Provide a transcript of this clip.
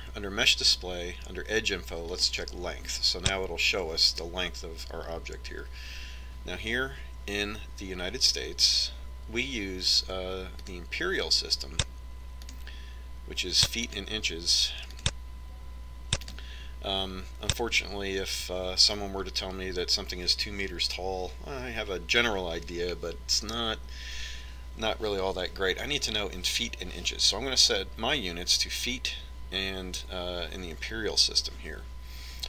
under Mesh Display, under Edge Info, let's check length. So now it'll show us the length of our object here. Now here in the United States, we use the imperial system, which is feet and inches. Unfortunately, if someone were to tell me that something is 2 meters tall, I have a general idea, but it's not really all that great. I need to know in feet and inches. So I'm going to set my units to feet and in the imperial system here.